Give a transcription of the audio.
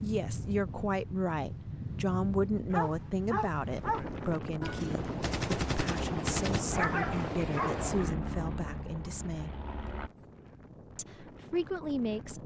Yes, you're quite right. John wouldn't know a thing about it, broke in Key, with a passion so sudden and bitter that Susan fell back in dismay. Frequently makes